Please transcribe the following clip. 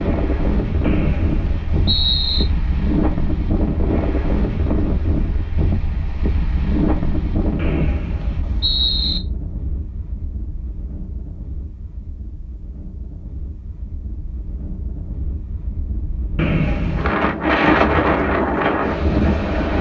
(no speech)